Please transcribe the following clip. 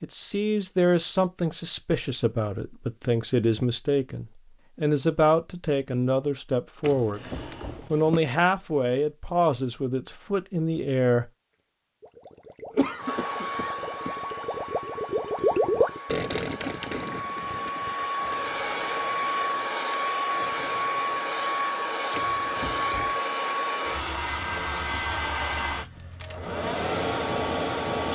It sees there is something suspicious about it, but thinks it is mistaken, and is about to take another step forward. When only halfway, it pauses with its foot in the air.